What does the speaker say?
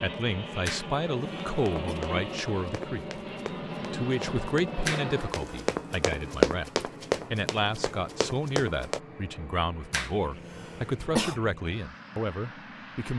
At length I spied a little cove on the right shore of the creek, to which with great pain and difficulty I guided my raft, and at last got so near that, reaching ground with my oar, I could thrust her directly in. However, becoming